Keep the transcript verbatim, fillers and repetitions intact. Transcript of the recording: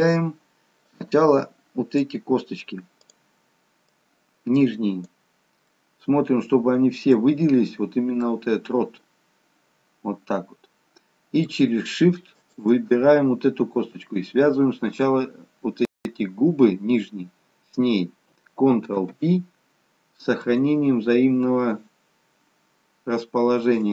Сначала вот эти косточки нижние. Смотрим, чтобы они все выделились. Вот именно вот этот рот. Вот так вот. И через Shift выбираем вот эту косточку. И связываем сначала вот эти губы нижние с ней. контрол пи с сохранением взаимного расположения.